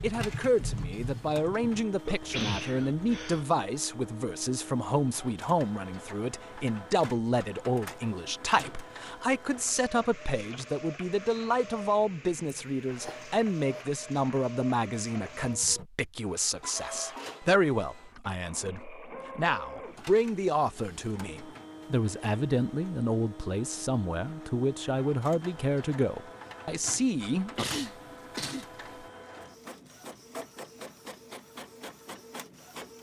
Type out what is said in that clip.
It had occurred to me that by arranging the picture matter in a neat device with verses from Home Sweet Home running through it in double-leaded Old English type, I could set up a page that would be the delight of all business readers and make this number of the magazine a conspicuous success. "Very well," I answered. "Now, bring the author to me." There was evidently an old place somewhere to which I would hardly care to go. "I see."